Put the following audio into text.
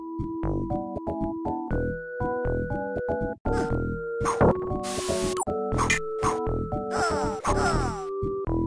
(no speech)